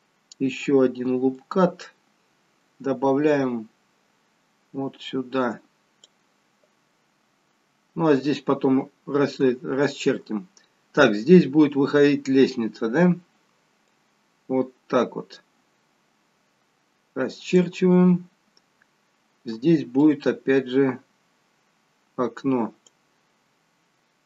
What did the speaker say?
еще один лупкат. Добавляем вот сюда. Ну а здесь потом расчертим. Так, здесь будет выходить лестница, да? Вот так вот. Расчерчиваем. Здесь будет опять же окно.